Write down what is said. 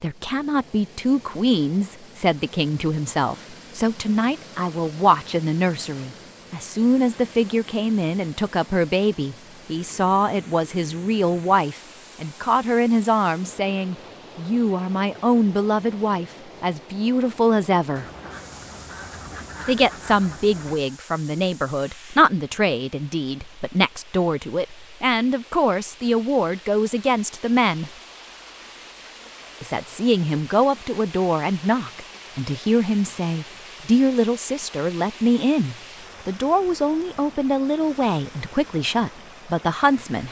"There cannot be 2 queens," said the king to himself, "so tonight I will watch in the nursery." As soon as the figure came in and took up her baby, he saw it was his real wife, and caught her in his arms, saying, "You are my own beloved wife, as beautiful as ever." They get some bigwig from the neighbourhood, not in the trade, indeed, but next door to it, and, of course, the award goes against the men. It's at seeing him go up to a door and knock, and to hear him say, "Dear little sister, let me in." The door was only opened a little way and quickly shut, but the huntsman